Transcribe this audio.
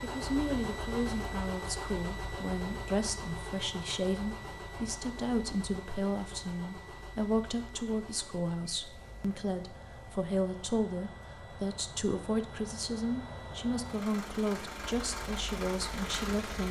It was nearly the closing hour of school when, dressed and freshly shaven, we stepped out into the pale afternoon and walked up toward the schoolhouse, unclad, for Hale had told her that, to avoid criticism, she must go home clothed just as she was when she left home.